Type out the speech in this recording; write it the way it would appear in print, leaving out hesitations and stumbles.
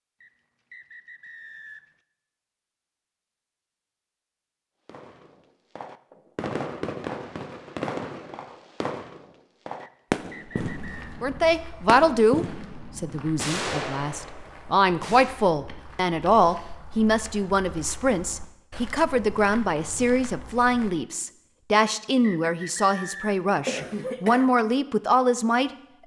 Weren't they? That'll do, said the woozy at last. I'm quite full. And at all, he must do one of his sprints. He covered the ground by a series of flying leaps, dashed in where he saw his prey rush. One more leap with all his might,